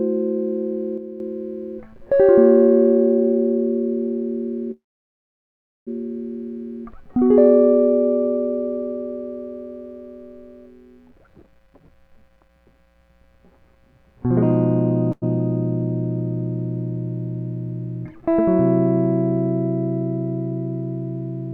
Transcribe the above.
(no speech)